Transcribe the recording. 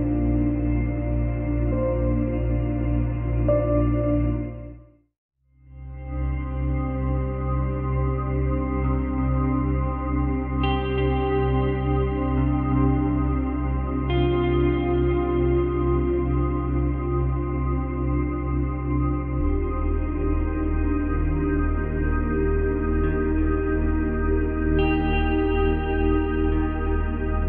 (no speech)